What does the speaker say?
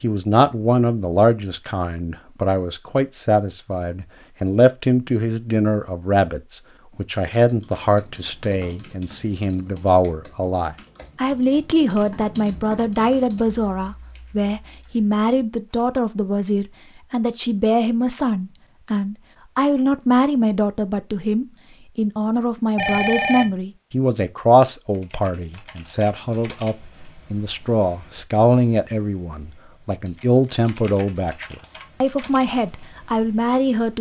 He was not one of the largest kind, but I was quite satisfied, and left him to his dinner of rabbits, which I hadn't the heart to stay and see him devour alive. I have lately heard that my brother died at Basora, where he married the daughter of the Wazir, and that she bare him a son, and I will not marry my daughter but to him, in honor of my brother's memory. He was a cross old party, and sat huddled up in the straw, scowling at everyone, like an ill-tempered old bachelor. Life of my head, I will marry her to